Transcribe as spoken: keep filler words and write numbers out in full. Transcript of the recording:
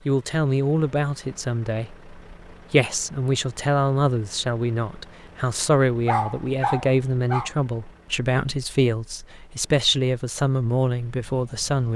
You will tell me all about it some day. Yes, and we shall tell our mothers, shall we not, how sorry we are that we ever gave them any trouble about his fields, especially of a summer morning before the sun